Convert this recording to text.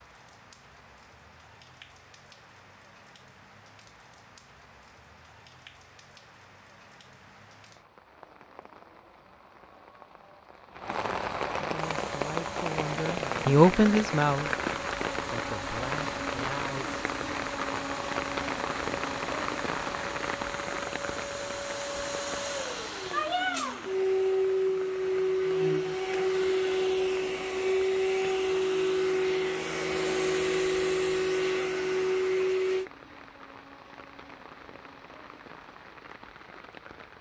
He opened his mouth, but the black clouds